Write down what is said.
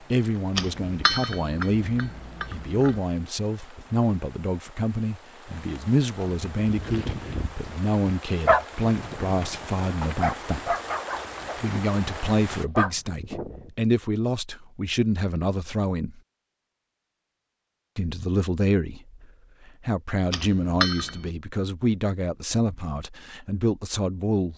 everyone was going to cut away and leave him. He'd be all by himself, with no one but the dog for company, and be as miserable as a bandicoot, but no one cared a blank brass farden about that. We were going to play for a big stake, and if we lost, we shouldn't have another throw-in into the little dairy. How proud Jim and I used to be, because we dug out the cellar part and built the sod wall